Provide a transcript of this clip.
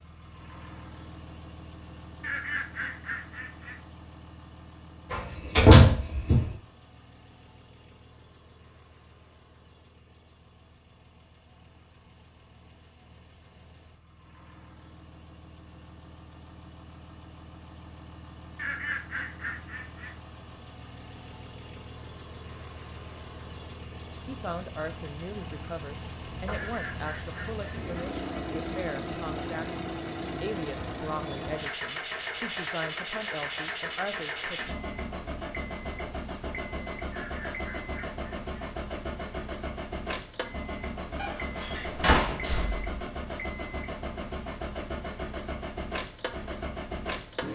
He found Arthur nearly recovered, and at once asked a full explanation of the affair of Tom Jackson, alias Bromley Egerton, his designs upon Elsie, and Arthur's